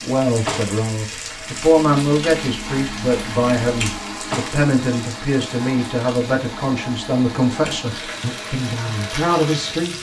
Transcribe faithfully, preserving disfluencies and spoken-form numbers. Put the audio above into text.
Well, said Ralph, the poor man will get his treat, but by heaven, the penitent appears to me to have a better conscience than the confessor. Looking down, proud of his street,